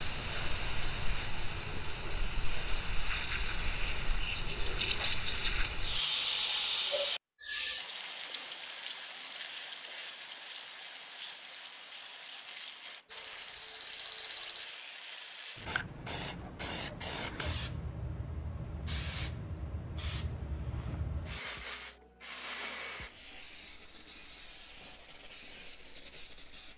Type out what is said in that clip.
(no speech)